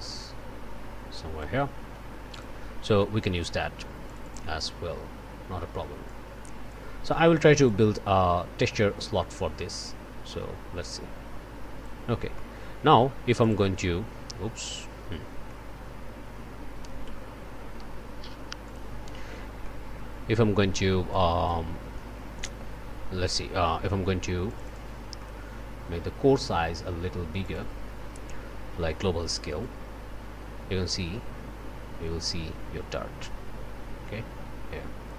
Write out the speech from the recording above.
somewhere here, so we can use that as well, not a problem. So I will try to build a texture slot for this. So let's see. Okay, now if I'm going to if I'm going to let's see, if I'm going to make the core size a little bigger, like global scale, you will see your dart. Okay, here